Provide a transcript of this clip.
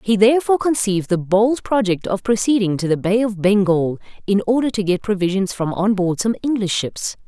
He therefore conceived the bold project of proceeding to the Bay of Bengal in order to get provisions from on board some English ships.